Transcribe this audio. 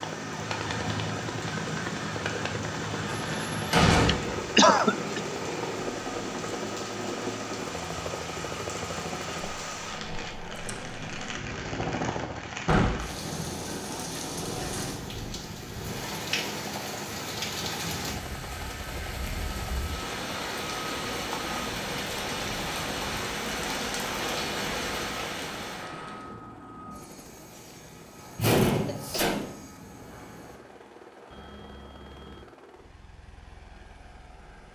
(no speech)